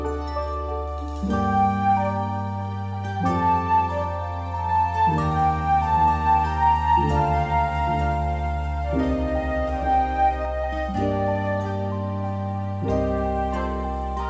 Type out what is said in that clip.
(no speech)